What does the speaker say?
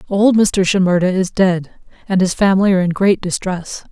Old Mr. Shimerda is dead, and his family are in great distress.